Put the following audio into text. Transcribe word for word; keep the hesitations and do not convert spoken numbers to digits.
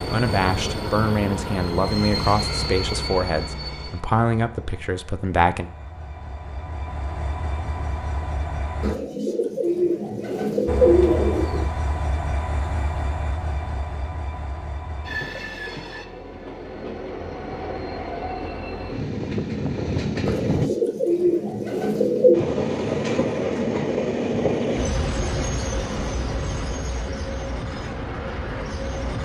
Unabashed, Byrne ran his hand lovingly across the spacious foreheads, and piling up the pictures, put them back in.